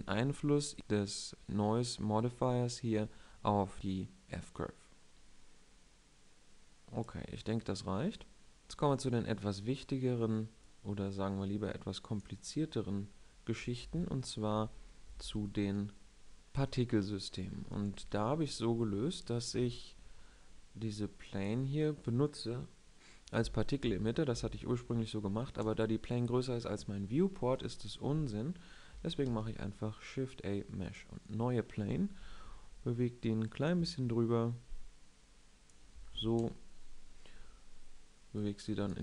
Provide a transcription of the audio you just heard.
Einfluss des Noise Modifiers hier auf die F-Curve. Okay, ich denke, das reicht. Jetzt kommen wir zu den etwas wichtigeren oder sagen wir lieber etwas komplizierteren Geschichten, und zwar zu den Partikelsystemen. Und da habe ich so gelöst, dass ich diese Plane hier benutze als Partikel-Emitter. Das hatte ich ursprünglich so gemacht, aber da die Plane größer ist als mein Viewport, ist es Unsinn. Deswegen mache ich einfach Shift-A Mesh und neue Plane, bewege den ein klein bisschen drüber, so, bewege sie dann